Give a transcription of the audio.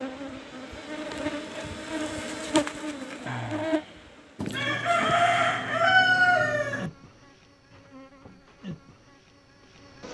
(no speech)